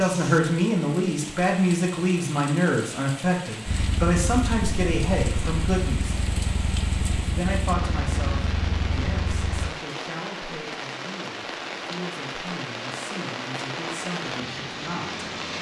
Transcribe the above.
doesn't hurt me in the least. Bad music leaves my nerves unaffected, but I sometimes get a headache from good music. Then I thought to myself, yes, such a shallow play as you feels a pain to see music is something you should not.